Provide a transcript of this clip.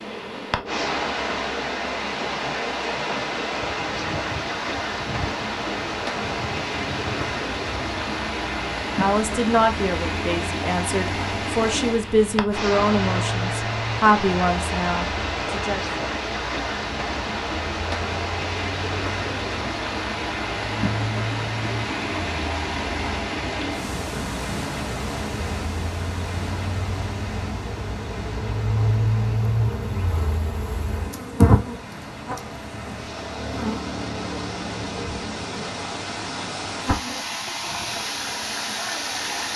Alice did not hear what Daisy answered, for she was busy with her own emotions, happy ones now, to judge from.